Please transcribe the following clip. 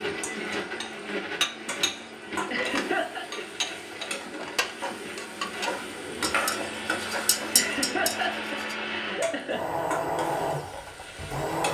(no speech)